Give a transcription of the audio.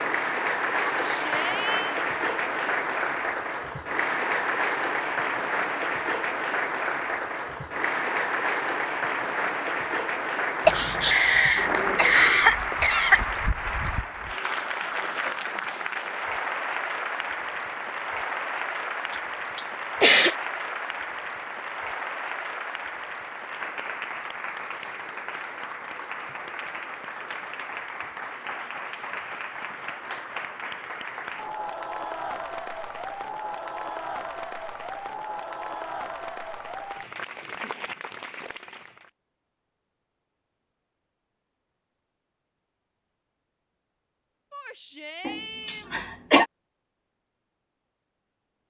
For shame.